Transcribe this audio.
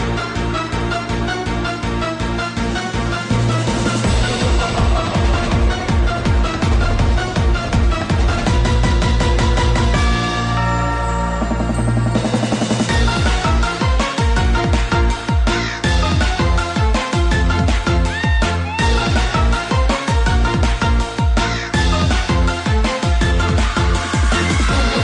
(no speech)